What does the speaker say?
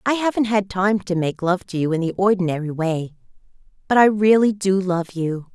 I haven't had time to make love to you in the ordinary way, but I really do love you.